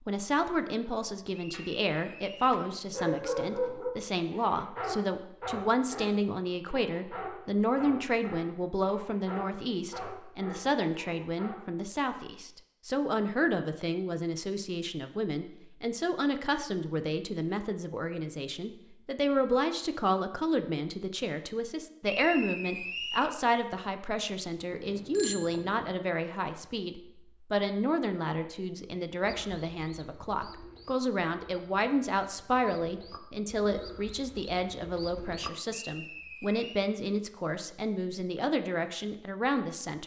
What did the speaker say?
When a southward impulse is given to the air, it follows, to some extent, the same law, so that to one standing on the equator, the northern trade wind will blow from the northeast and the southern trade wind from the southeast. So unheard of a thing was an association of women, and so unaccustomed were they to the methods of organization, that they were obliged to call a colored man to the chair to assist. The air movement outside of the high-pressure center is usually not at a very high speed, but in northern latitudes in the direction of the hands of a clock. Goes around, it widens out spirally until it reaches the edge of a low-pressure system, when it bends in its course and moves in the other direction and around the center.